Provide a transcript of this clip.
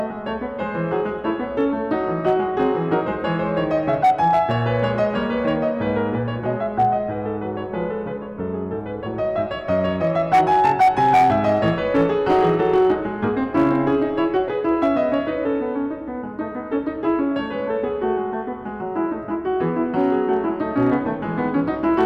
(no speech)